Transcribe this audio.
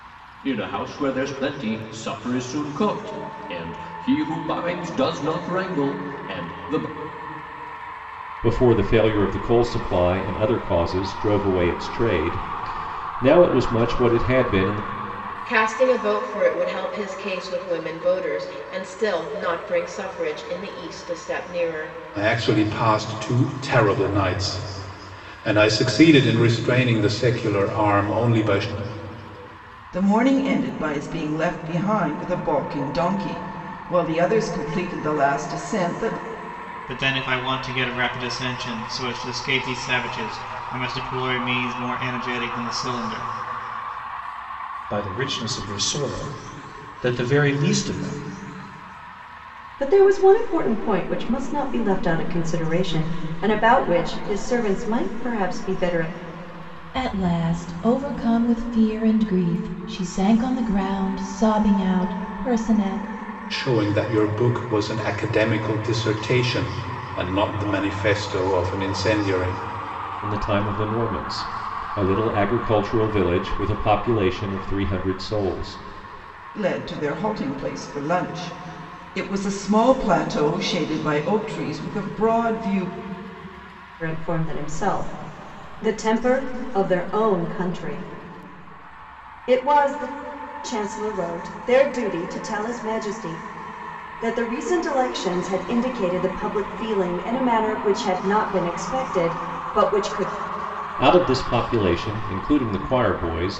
In a house where there's plenty, supper is soon cooked, and he who binds does not wrangle, and the... Before the failure of the coal supply and other causes drove away its trade, now it was much what it had been. Casting a vote for it would help his case with women voters, and still not bring suffrage in the East a step nearer. I actually passed 2 terrible nights, and I succeeded in restraining the secular arm only by... The morning ended by his being left behind with a balking donkey, while the others completed the last ascent that... But then if I want to get a rapid ascension so as to escape these savages, I must deploy means more energetic than the cylinder. By the richness of their soil, that the very least of them... But there was one important point which must not be left out of consideration, and about which his servants might perhaps be better... At last, overcome with fear and grief, she sank on the ground, sobbing out, Percinet, showing that your book was an academical dissertation and not the manifesto of an incendiary. In the time of the Normans, a little agricultural village with a population of 300 souls, led to their halting place for lunch. It was a small plateau shaded by oak trees with a broad view. Informed that himself, the temper of their own country. It was, the Chancellor wrote, their duty to tell His Majesty that the recent elections had indicated the public feeling in a manner which had not been expected, but which could... Out of this population, including the choir boys,